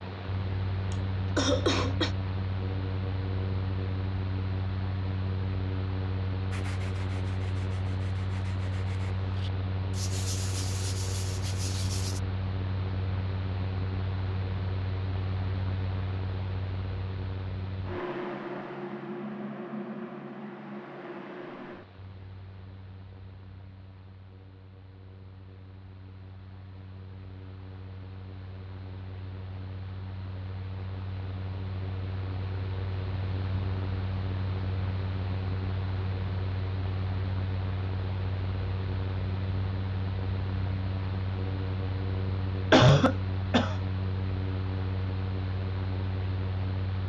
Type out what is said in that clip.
(no speech)